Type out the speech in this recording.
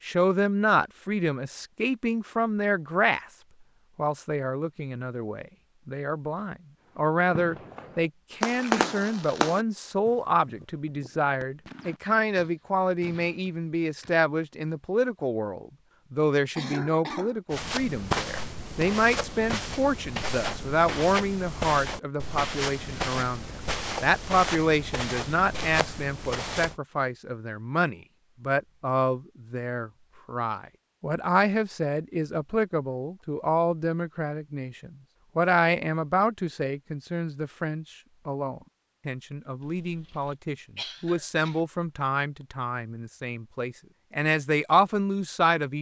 Show them not freedom escaping from their grasp whilst they are looking another way. They are blind. Or rather, they can discern but one sole object to be desired. A kind of equality may even be established in the political world, though there should be no political freedom there. They might spend fortunes thus without warming the hearts of the population around them. That population does not ask them for the sacrifice of their money, but of their pride. What I have said is applicable to all democratic nations. What I am about to say concerns the French alone. Attention of leading politicians, who assemble from time to time in the same places, and as they often lose sight of